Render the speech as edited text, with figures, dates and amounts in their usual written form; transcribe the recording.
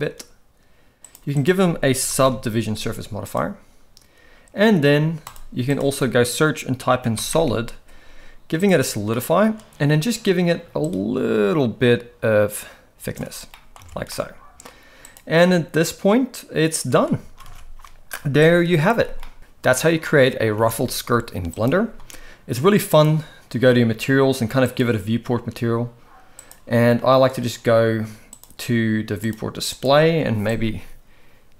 bit. You can give them a subdivision surface modifier. And then you can also go search and type in solid, giving it a solidify, and then just giving it a little bit of thickness, like so. And at this point, it's done. There you have it. That's how you create a ruffled skirt in Blender. It's really fun to go to your materials and kind of give it a viewport material. And I like to just go to the viewport display and maybe